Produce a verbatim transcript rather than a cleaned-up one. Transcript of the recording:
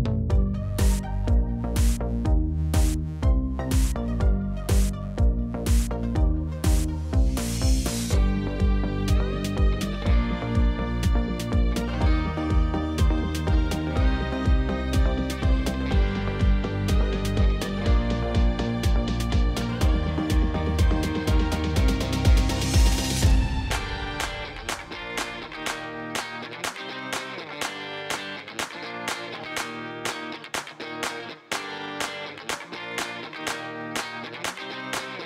(no speech)